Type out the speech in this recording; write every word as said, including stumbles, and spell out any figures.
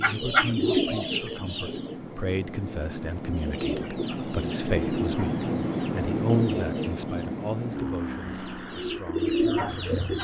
He returned his grief for comfort, prayed, confessed, and communicated. But his faith was weak, and he owned that, in spite of all his devotions, the strong materials of him